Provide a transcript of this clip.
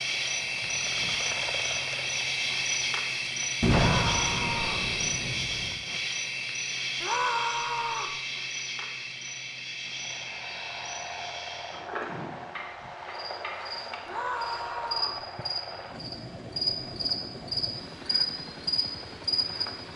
(no speech)